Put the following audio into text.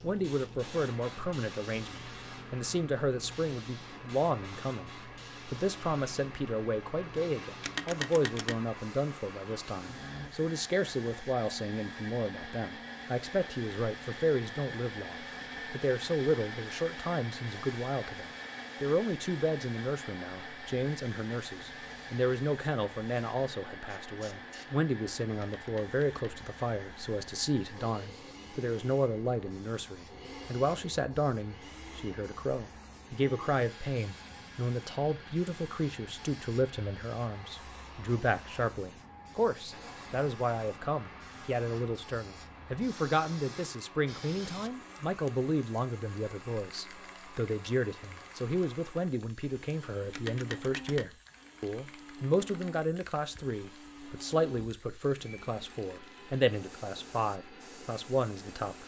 Wendy would have preferred a more permanent arrangement, and it seemed to her that spring would be long in coming. But this promise sent Peter away quite gay again. All the boys were grown up and done for by this time, so it is scarcely worthwhile saying anything more about them. I expect he was right, for fairies don't live long, but they are so little that a short time seems a good while to them. There were only 2 beds in the nursery now, Jane's and her nurse's, and there was no kennel, for Nana also had passed away. Wendy was sitting on the floor very close to the fire, so as to see to darn, for there was no other light in the nursery, and while she sat darning, she heard a crow. He gave a cry of pain, and when the tall, beautiful creature stooped to lift him in her arms, he drew back sharply. "Of course, that is why I have come," he added a little sternly. "Have you forgotten that this is spring cleaning time?" Michael believed longer than the other boys, though they jeered at him, so he was with Wendy when Peter came for her at the end of the first year. And most of them got into class 3, but Slightly was put first into class 4, and then into class 5. Class 1 is the top